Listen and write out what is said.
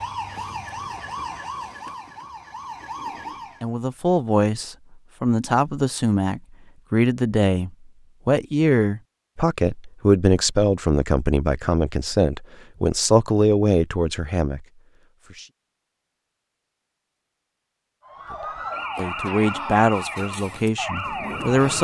And with a full voice, from the top of the sumac, greeted the day. Wet year! Pocket, who had been expelled from the company by common consent, went sulkily away towards her hammock, for she to wage battles for his location, for there was